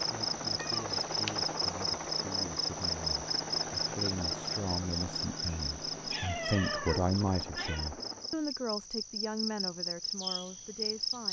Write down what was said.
I feel a clear cloud of tears within me. I cling, strong, innocent pain, and think what I might have been. Soon the girls take the young men over there tomorrow if the day is fine.